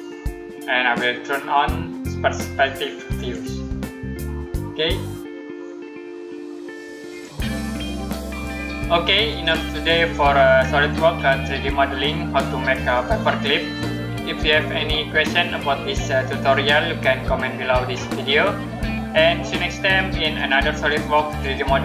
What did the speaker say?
and I will turn on perspective views. Okay. Okay, enough today for SolidWorks 3D modeling, how to make a paperclip. If you have any question about this tutorial, you can comment below this video. And see you next time in another SolidWorks 3D modeling.